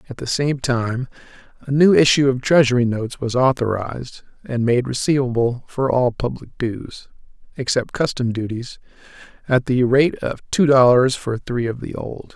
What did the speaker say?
At the same time, a new issue of Treasury notes was authorized and made receivable for all public dues, except custom duties, at the rate of $2 for 3 of the old.